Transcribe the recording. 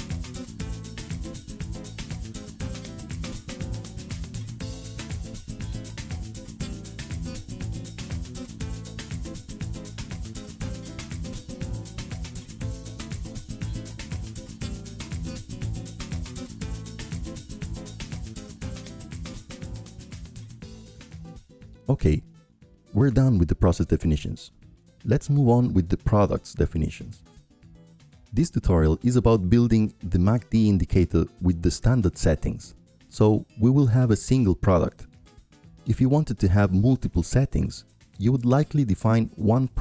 Okay, we're done with the process definitions. Let's move on with the products definitions. This tutorial is about building the MACD indicator with the standard settings, so we will have a single product. If you wanted to have multiple settings, you would likely define one